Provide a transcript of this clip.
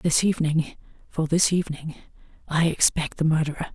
This evening, I expect the murderer.